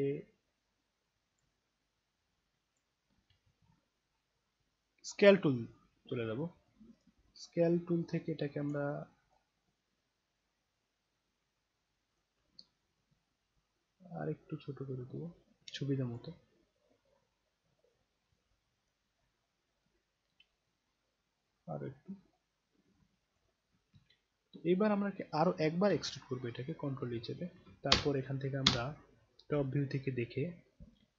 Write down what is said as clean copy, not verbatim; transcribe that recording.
Scale টুল চলে যাব। Scale টুল থেকে এটাকে আমরা আরেকটু ছোট করে দেব সুবিধা মতো। আর একটু, এবার আমরা আরো একবার এক্সট্রুড করব এটাকে কন্ট্রোল চেপে। তারপর এখান থেকে আমরা টপ ভিউ থেকে দেখে